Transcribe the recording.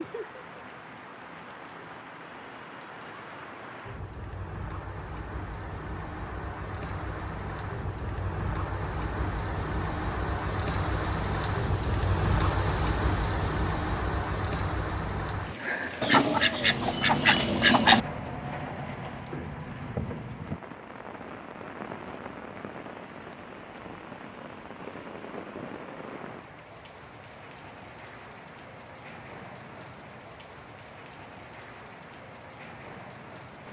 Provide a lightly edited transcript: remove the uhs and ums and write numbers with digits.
(no speech)